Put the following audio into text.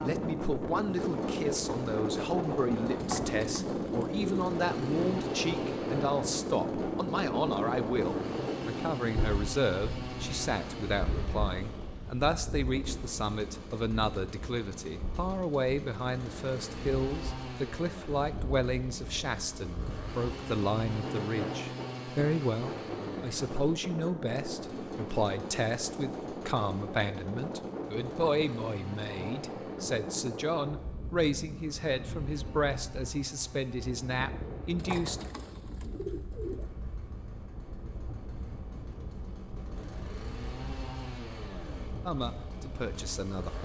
Let me put one little kiss on those Holmbury lips, Tess, or even on that warmed cheek, and I'll stop. On my honour, I will." Recovering her reserve, she sat without replying, and thus they reached the summit of another declivity. Far away behind the first hills, the cliff-like dwellings of Shaston broke the line of the ridge. "Very well, I suppose you know best," replied Tess with calm abandonment. "Good bye, my maid," said Sir John, raising his head from his breast as he suspended his nap, induced to purchase another